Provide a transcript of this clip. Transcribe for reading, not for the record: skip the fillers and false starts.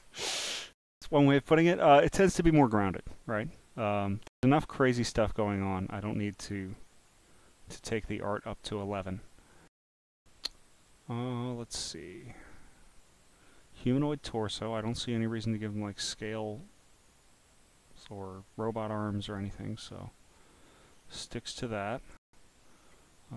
That's one way of putting it. It tends to be more grounded, right? There's enough crazy stuff going on. I don't need to take the art up to 11. Let's see. Humanoid torso. I don't see any reason to give them like scale or robot arms or anything, so sticks to that.